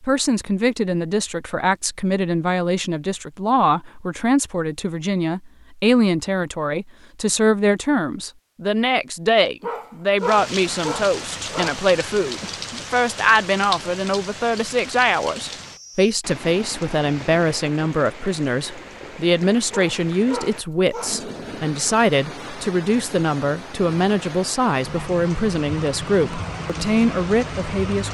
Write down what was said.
Persons convicted in the district for acts committed in violation of district law were transported to Virginia, alien territory, to serve their terms. The next day, they brought me some toast and a plate of food. The first I'd been offered in over 36 hours. Face to face with that embarrassing number of prisoners, the administration used its wits and decided to reduce the number to a manageable size before imprisoning this group. Obtain a writ of habeas